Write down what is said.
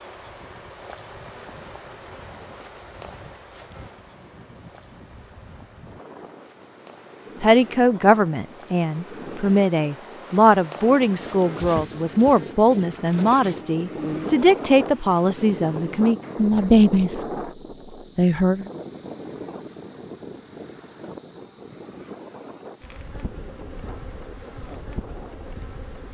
Petticoat government and permit a lot of boarding school girls with more boldness than modesty to dictate the policies of the community. My babies, they hurt.